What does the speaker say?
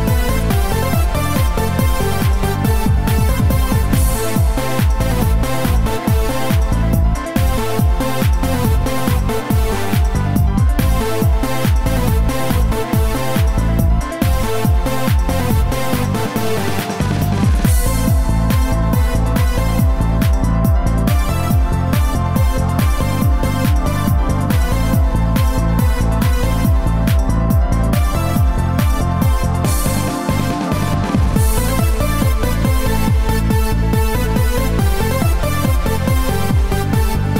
(no speech)